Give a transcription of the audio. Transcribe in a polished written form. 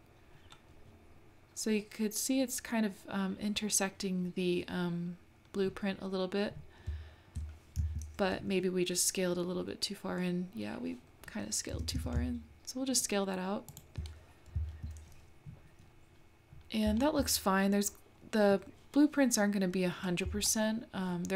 So you could see it's kind of intersecting the blueprint a little bit, but maybe we just scaled a little bit too far in. Yeah, we kind of scaled too far in. So we'll just scale that out. And that looks fine. The blueprints aren't going to be 100%.